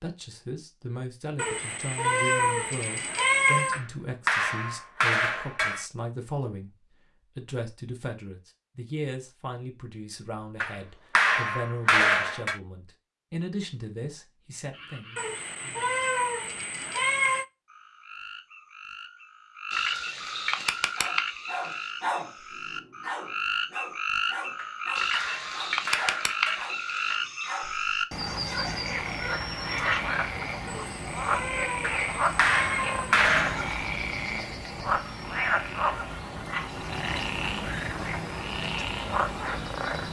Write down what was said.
Duchesses, the most delicate and charming women in the world, went into ecstasies over couplets like the following, addressed to the Federates. The years finally produce round ahead a venerable dishevelment. In addition to this, he said things.